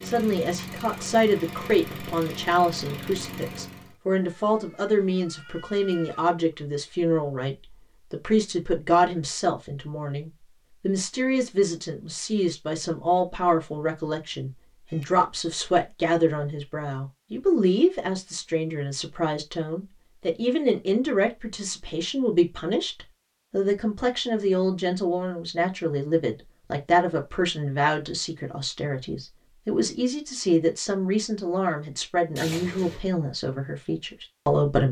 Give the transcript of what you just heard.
suddenly as he caught sight of the crape upon the chalice and the crucifix, for in default of other means of proclaiming the object of this funeral rite, the priest had put God himself into mourning. The mysterious visitant was seized by some all-powerful recollection, and drops of sweat gathered on his brow. "You believe," asked the stranger in a surprised tone, "that even an indirect participation will be punished?" Though the complexion of the old gentlewoman was naturally livid, like that of a person vowed to secret austerities, it was easy to see that some recent alarm had spread an unusual paleness over her features, followed but a